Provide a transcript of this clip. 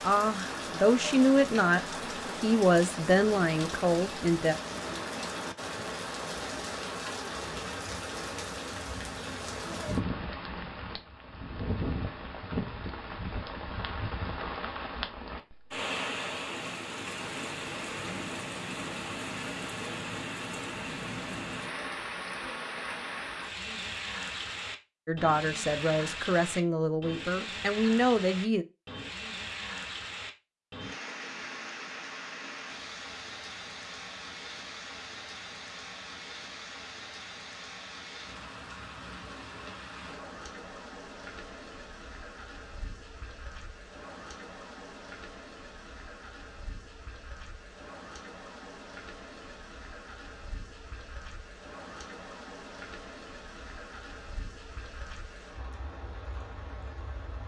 Though she knew it not, he was then lying cold in death. Your daughter, said Rose, caressing the little weeper, and we know that he...